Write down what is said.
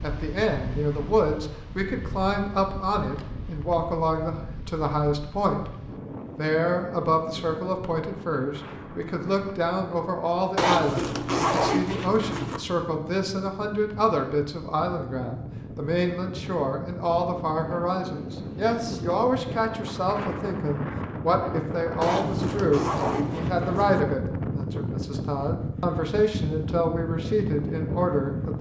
at the end, near the woods, we could climb up on it and walk along to the highest point. There, above the circle of pointed firs, we could look down over all the island and see the ocean that circled this and 100 other bits of island ground, the mainland shore, and all the far horizons. Yes, you always catch yourself a-thinking, what if they all was true, and we had the right of it, answered Mrs. Todd. Conversation until we were seated in order